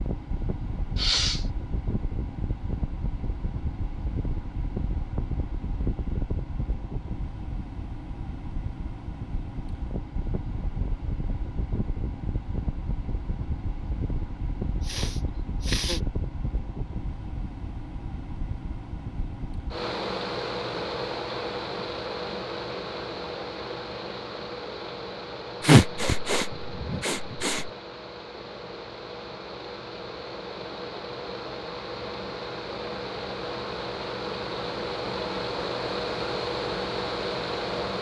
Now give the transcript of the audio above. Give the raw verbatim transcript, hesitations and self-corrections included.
(no speech)